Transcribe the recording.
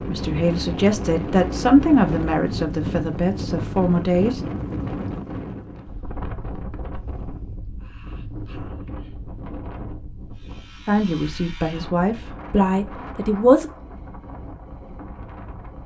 Mr. Hale suggested that something of the merits of the feather beds of former days kindly received by his wife, replied that it was